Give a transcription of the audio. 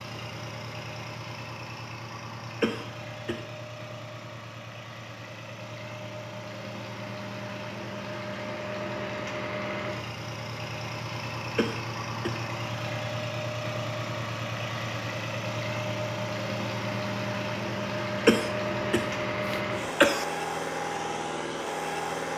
(no speech)